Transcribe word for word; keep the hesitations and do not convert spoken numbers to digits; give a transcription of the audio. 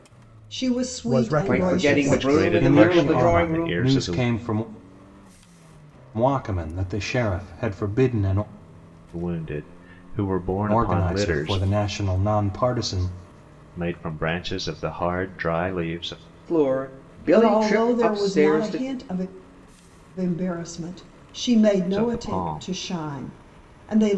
She was sweet was and like forgetting the broom in the middle of the drawing room. The news came from Wakaman that the sheriff had forbidden an wounded who were born upon litters for the national non-partisan made from branches of the hard, dry leaves of floor. Billy but although there was not a hint of embarrassment, she made no attempt to shine, and they